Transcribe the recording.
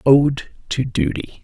Ode to Duty.